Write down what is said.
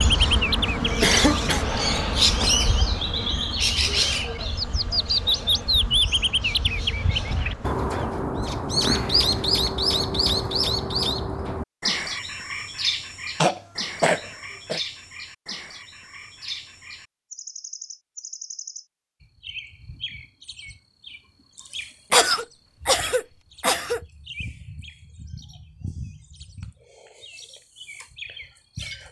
(no speech)